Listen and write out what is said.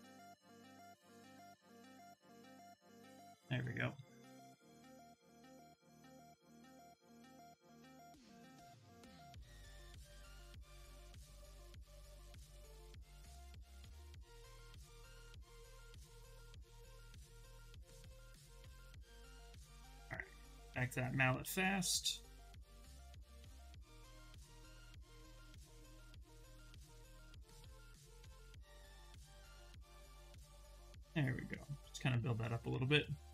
There we go. Alright, back to that mallet fast. There we go. Just kind of build that up a little bit.